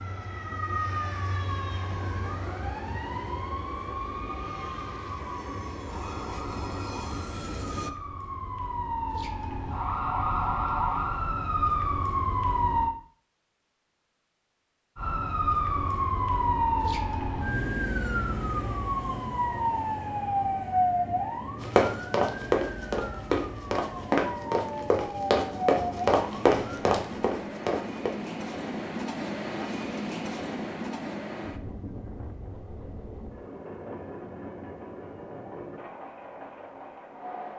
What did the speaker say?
(no speech)